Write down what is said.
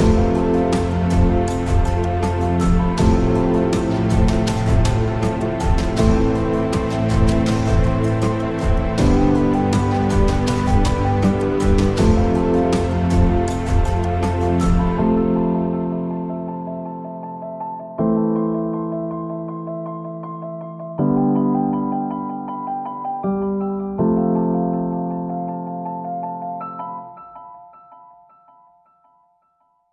(no speech)